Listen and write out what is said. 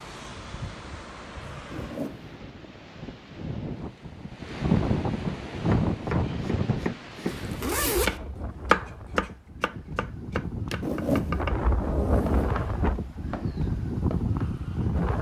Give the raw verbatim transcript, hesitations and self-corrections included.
(no speech)